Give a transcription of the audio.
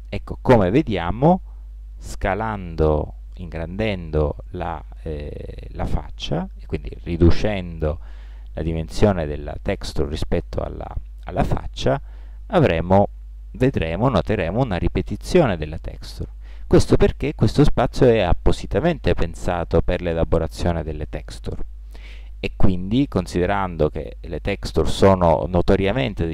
Ecco, come vediamo, scalando, ingrandendo la faccia, e quindi riducendo la dimensione della texture rispetto alla faccia, noteremo una ripetizione della texture. Questo perché questo spazio è appositamente pensato per l'elaborazione delle texture, e quindi, considerando che le texture sono notoriamente